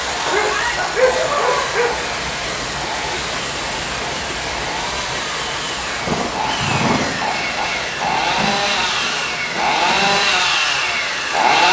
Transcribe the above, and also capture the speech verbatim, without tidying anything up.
(no speech)